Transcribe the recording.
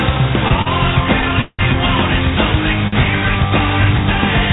(no speech)